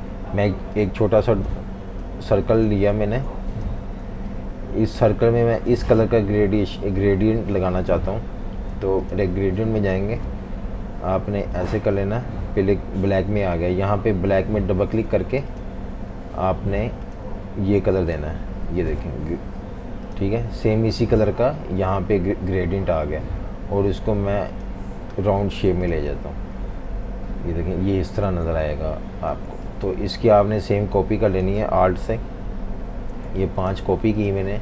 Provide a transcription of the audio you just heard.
मैं एक छोटा सा सर्कल लिया मैंने। इस सर्कल में मैं इस कलर का ग्रेडियंट लगाना चाहता हूँ। तो ग्रेडियंट में जाएंगे, आपने ऐसे कर लेना। पहले ब्लैक में आ गया, यहाँ पे ब्लैक में डबल क्लिक करके आपने ये कलर देना है, ये देखें, ठीक है। सेम इसी कलर का यहाँ पे ग्रेडियंट आ गया और इसको मैं राउंड शेप में ले जाता हूँ। ये देखें, ये इस तरह नज़र आएगा आपको। तो इसकी आपने सेम कॉपी कर लेनी है आर्ट से। ये 5 कॉपी की मैंने।